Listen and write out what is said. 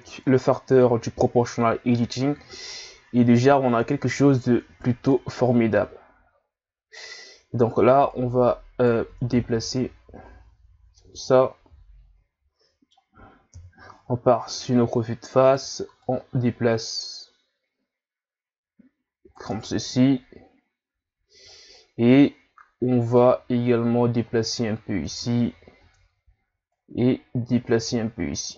le facteur du proportional editing. Et déjà, on a quelque chose de plutôt formidable. Donc là, on va déplacer ça. On part sur notre vue de face, on déplace comme ceci. Et on va également déplacer un peu ici. Et déplacer un peu ici.